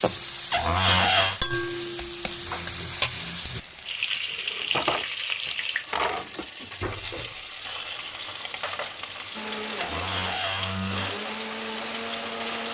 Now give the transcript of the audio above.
(no speech)